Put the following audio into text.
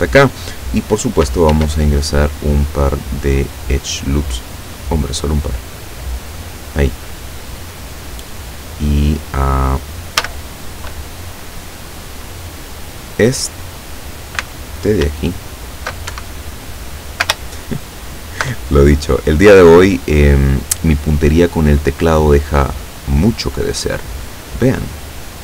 acá, y por supuesto vamos a ingresar un par de edge loops, hombre, solo un par, ahí, y a este de aquí. Lo dicho, el día de hoy mi puntería con el teclado deja mucho que desear. Vean.